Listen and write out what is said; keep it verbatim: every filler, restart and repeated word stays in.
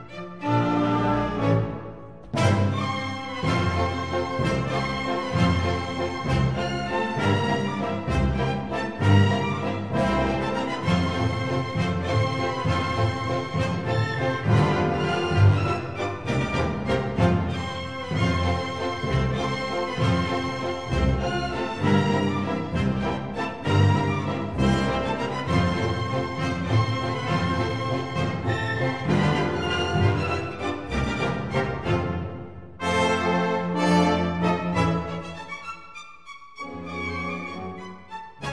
(no speech)